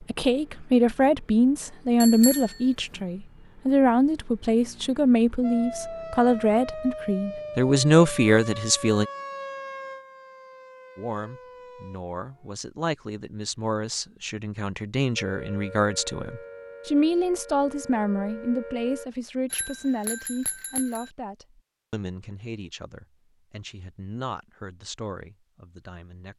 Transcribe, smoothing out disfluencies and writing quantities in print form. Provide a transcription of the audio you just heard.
A cake made of red beans lay on the middle of each tray, and around it were placed sugar maple leaves, colored red and green. There was no fear that his feeling warm, nor was it likely that Miss Morris should encounter danger in regards to him. Jamil installed his memory in the place of his rich personality and loved that women can hate each other, and she had not heard the story of the diamond necklace.